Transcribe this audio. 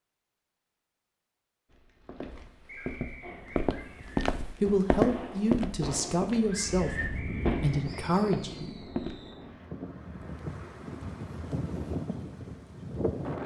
It will help you to discover yourself and encourage you